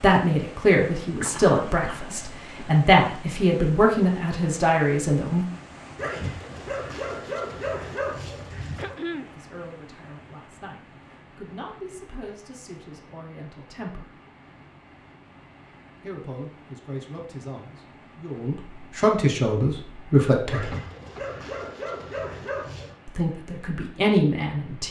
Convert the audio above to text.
That made it clear that he was still at breakfast, and that, if he had been working at his diaries in the his early retirement last night, could not be supposed to suit his oriental temper. Hereupon, His Grace rubbed his eyes, yawned, shrugged his shoulders, reflected. Think that there could be any man in